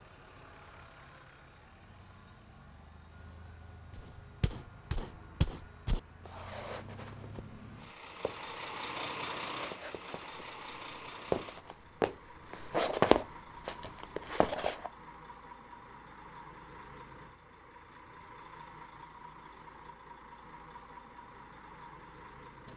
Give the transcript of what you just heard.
(no speech)